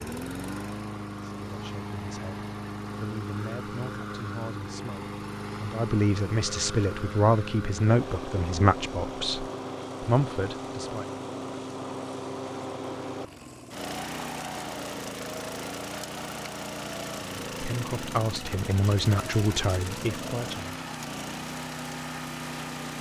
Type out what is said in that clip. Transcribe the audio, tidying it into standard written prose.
shaking his head, for neither Ned nor Captain Harding smoked, and I believe that Mr. Spilett would rather keep his notebook than his matchbox. Mumford, despite... Pencroft asked him in the most natural tone if by chance